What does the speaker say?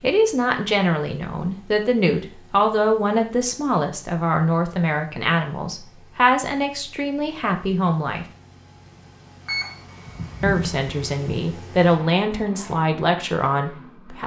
It is not generally known that the newt, although one of the smallest of our North American animals, has an extremely happy home life. Nerve centers in me that a lantern slide lecture on